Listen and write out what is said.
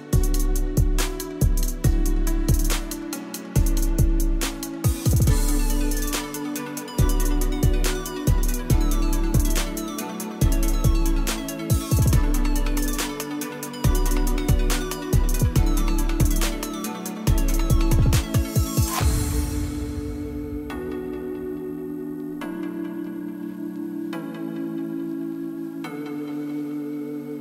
(no speech)